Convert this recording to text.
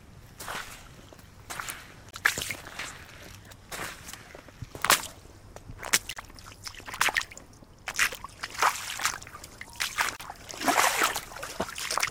(no speech)